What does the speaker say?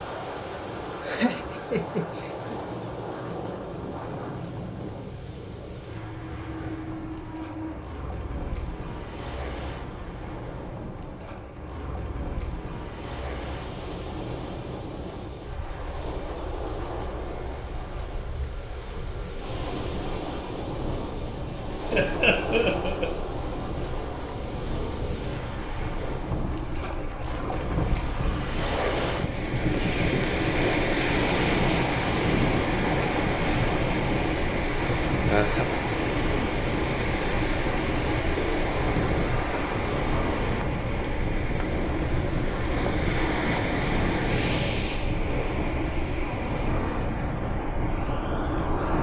(no speech)